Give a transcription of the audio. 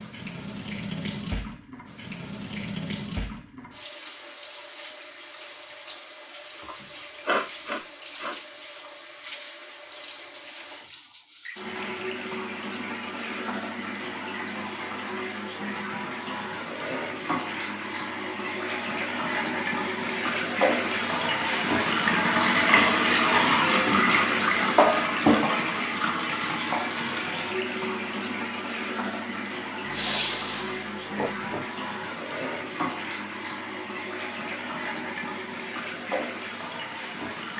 (no speech)